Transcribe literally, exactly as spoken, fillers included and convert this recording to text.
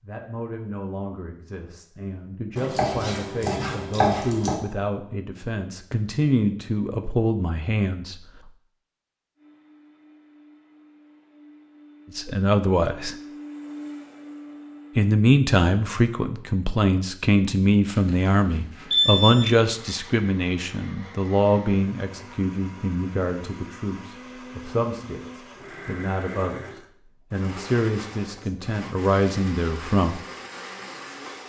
that motive no longer exists, and to justify the fate of those who, without a defense, continue to uphold my hands and otherwise. In the meantime, frequent complaints came to me from the army of unjust discrimination, the law being executed in regard to the troops of some states, but not of others, and of serious discontent arising therefrom.